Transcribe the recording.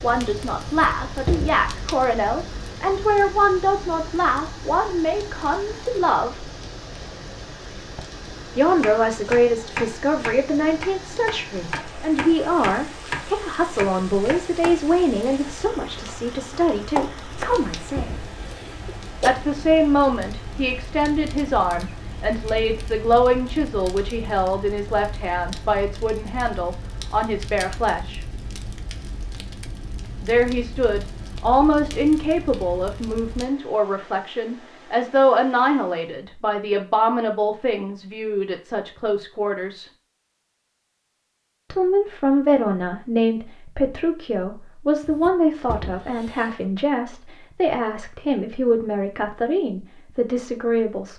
one does not laugh at a yak or an elf, and where one does not laugh, one may come to love. Yonder lies the greatest discovery of the 19th century, and we are... Get a hustle on, boys, the day's waning, and with so much to see, to study, to... Come, I say. At the same moment, he extended his arm, and laid the glowing chisel which he held in his left hand by its wooden handle on his bare flesh. There he stood, almost incapable of movement or reflection, as though annihilated by the abominable things viewed at such close quarters. A gentleman from Verona, named Petruchio, was the one they thought of, and, half in jest, they asked him if he would marry Catherine, the disagreeable